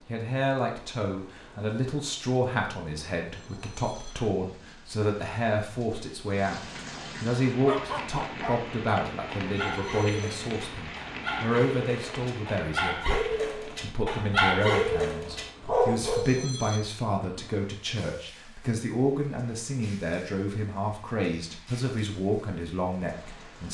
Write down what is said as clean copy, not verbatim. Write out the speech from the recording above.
He had hair like tow and a little straw hat on his head with the top torn so that the hair forced its way out, and as he walked the top bobbed about like the lid of a boiling saucepan. Moreover, they stole the berries he had picked and put them into their own cans. He was forbidden by his father to go to church because the organ and the singing there drove him half crazed because of his walk and his long neck, and